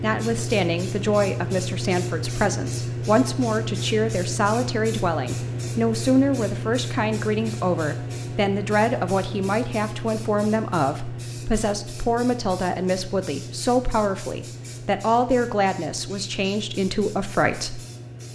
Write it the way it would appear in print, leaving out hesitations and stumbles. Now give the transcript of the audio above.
notwithstanding the joy of Mr. Sandford's presence, once more to cheer their solitary dwelling. No sooner were the first kind greetings over than the dread of what he might have to inform them of possessed poor Matilda and Miss Woodley so powerfully that all their gladness was changed into affright.